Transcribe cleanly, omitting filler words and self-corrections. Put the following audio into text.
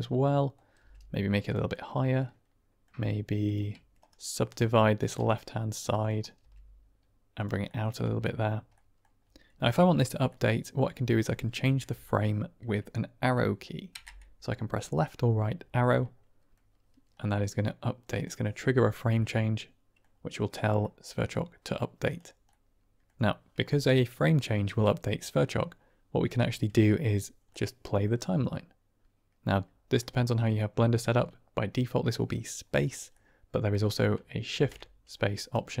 as well. Maybe make it a little bit higher. Maybe subdivide this left-hand side and bring it out a little bit there. Now, if I want this to update, what I can do is I can change the frame with an arrow key. So I can press left or right arrow, and that is going to update. It's going to trigger a frame change, which will tell Sverchok to update. Now, because a frame change will update Sverchok, what we can actually do is just play the timeline. Now, this depends on how you have Blender set up. By default, this will be space, but there is also a shift space option.